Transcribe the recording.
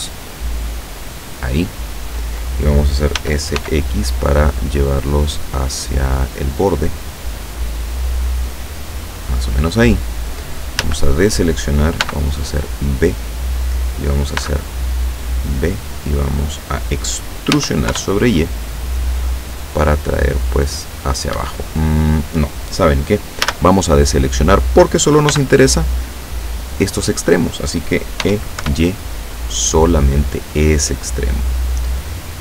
ahí, y vamos a hacer SX para llevarlos hacia el borde, más o menos ahí. Vamos a deseleccionar, vamos a hacer B y vamos a hacer B y vamos a extrusionar sobre Y para traer pues hacia abajo. No, ¿saben qué? Vamos a deseleccionar porque solo nos interesa estos extremos, así que Y solamente ese extremo.